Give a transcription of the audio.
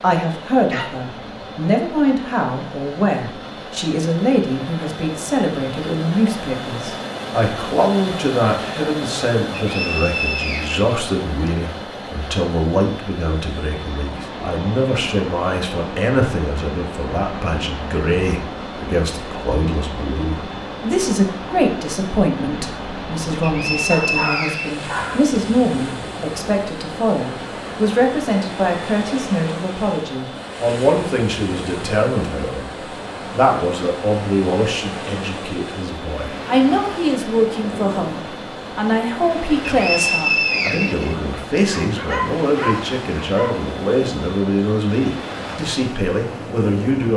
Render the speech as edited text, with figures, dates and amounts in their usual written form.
I have heard of her. Never mind how or where. She is a lady who has been celebrated in the newspapers. I clung to that heaven-sent bit of wreckage, exhausted and weary, until the light began to break awake. I never strained my eyes for anything as I did for that patch of grey against the cloudless blue. This is a great disappointment, Mrs. Romsey said to her husband. Mrs. Norman, expected to follow, was represented by a courteous note of apology. On one thing she was determined, however. That was that Aubrey Wallace should educate his boy. I know he is working for her, and I hope he clears her. I didn't get a look at their faces, but I know every chick and child in the place, and everybody knows me. Do you see, Paley, whether you do